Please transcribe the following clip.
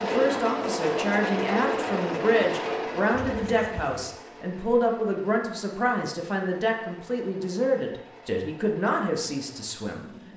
The first officer, charging aft from the bridge, rounded the deck house and pulled up with a grunt of surprise to find the deck completely deserted. He could not have ceased to swim.